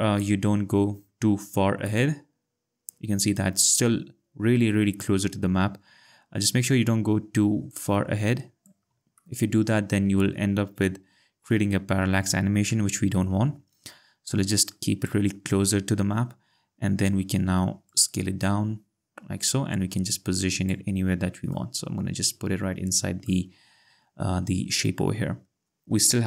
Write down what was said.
you don't go too far ahead. You can see that's still really closer to the map. Just make sure you don't go too far ahead. If you do that, then you will end up with creating a parallax animation, which we don't want. So let's just keep it really closer to the map, and then we can now scale it down like so, and we can just position it anywhere that we want. So I'm going to just put it right inside the shape over here. We still